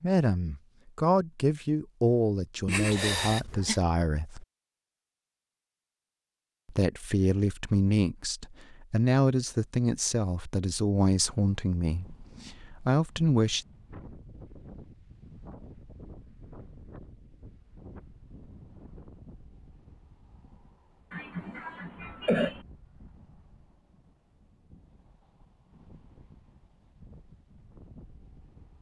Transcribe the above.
Madam, God give you all that your noble heart desireth. That fear left me next, and now it is the thing itself that is always haunting me. I often wish